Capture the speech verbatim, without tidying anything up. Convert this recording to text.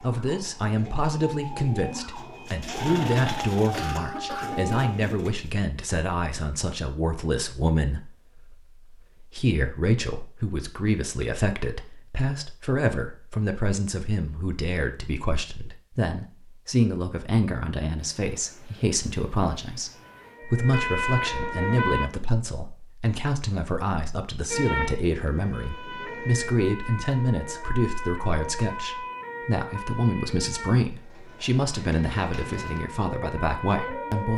Of this, I am positively convinced. And through that door marched, as I never wish again to set eyes on such a worthless woman. Here Rachel, who was grievously affected, passed forever from the presence of him who dared to be questioned. Then, seeing the look of anger on Diana's face, he hastened to apologize. With much reflection and nibbling of the pencil, and casting of her eyes up to the ceiling to aid her memory, Miss Greaves in ten minutes produced the required sketch. Now, if the woman was Missus Breen, she must have been in the habit of visiting your father by the back way.